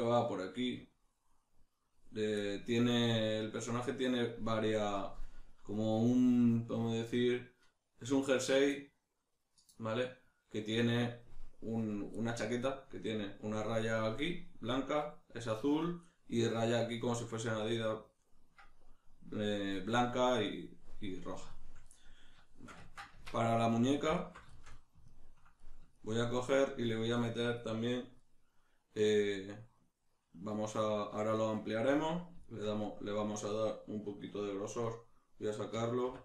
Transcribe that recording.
Va por aquí. El personaje tiene varias, podemos decir, es un jersey, ¿vale? Que tiene una chaqueta, que tiene una raya aquí, blanca, es azul, y raya aquí como si fuese una Adidas blanca y roja. Para la muñeca voy a coger y le voy a meter también, ahora lo ampliaremos, le vamos a dar un poquito de grosor, voy a sacarlo